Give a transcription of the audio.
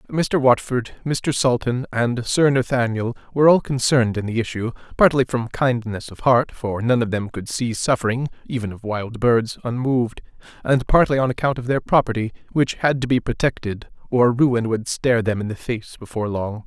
Mr. Watford, Mr. Sultan, and Sir Nathaniel were all concerned in the issue, partly from kindness of heart, for none of them could see suffering, even of wild birds, unmoved, and partly on account of their property, which had to be protected, or ruin would stare them in the face before long.